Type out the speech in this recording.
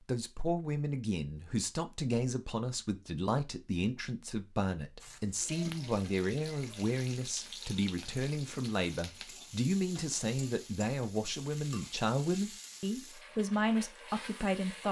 Those poor women again, who stopped to gaze upon us with delight at the entrance of Barnet, and seemed by their air of weariness to be returning from labour. Do you mean to say that they are washerwomen and charwomen? He, whose mind was occupied in thought,